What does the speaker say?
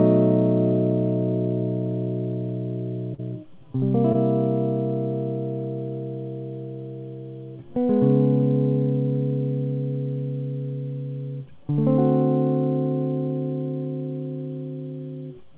(no speech)